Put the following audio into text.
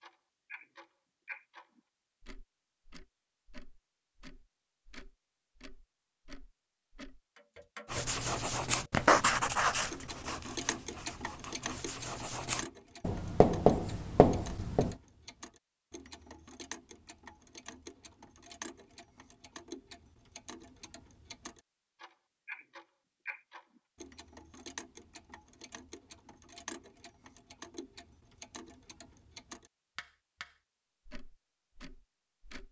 (no speech)